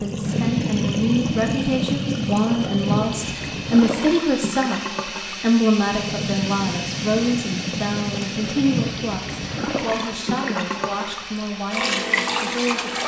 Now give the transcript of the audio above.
spent and renewed, reputations won and lost, and the city herself, emblematic of their lives, rose and fell in a continual flux, while her shadows washed more wildly over the whole